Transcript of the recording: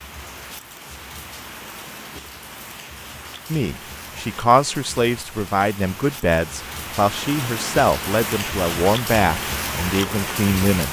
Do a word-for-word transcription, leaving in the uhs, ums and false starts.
Me. She caused her slaves to provide them good beds, while she herself led them to a warm bath and gave them clean linen.